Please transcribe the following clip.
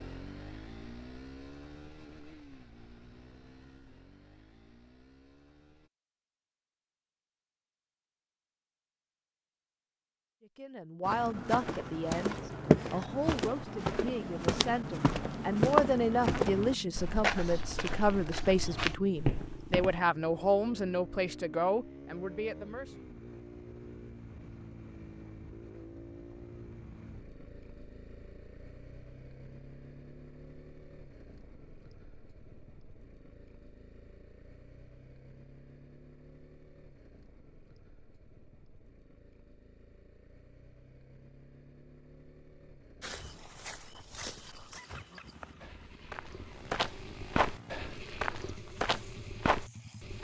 Chicken and wild duck at the ends, a whole roasted pig in the center, and more than enough delicious accompaniments to cover the spaces between. They would have no homes and no place to go, and would be at the mercy.